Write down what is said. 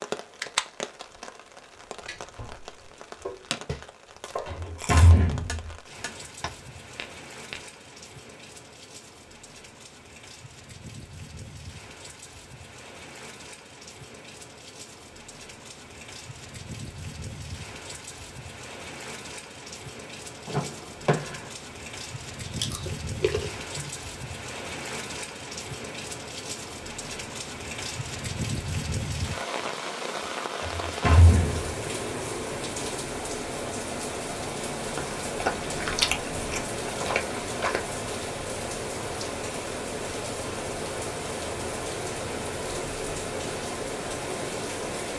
(no speech)